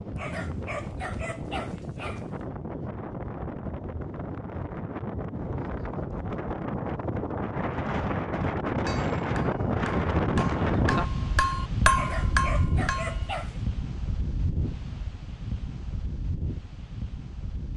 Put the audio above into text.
(no speech)